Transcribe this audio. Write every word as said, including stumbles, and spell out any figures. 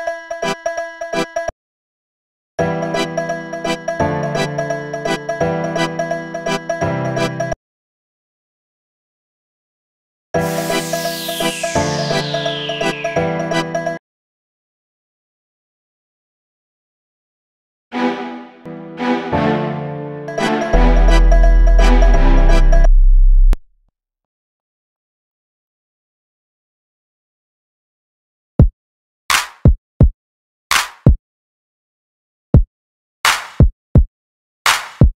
(no speech)